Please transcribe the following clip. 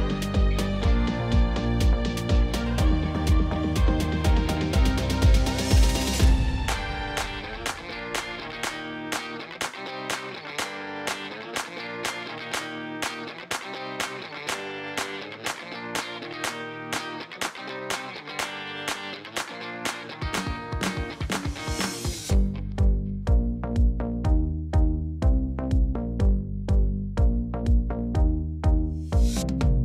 (no speech)